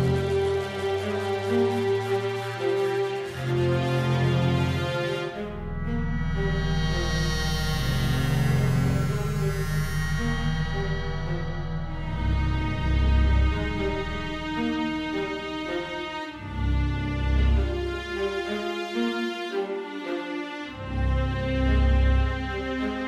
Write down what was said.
(no speech)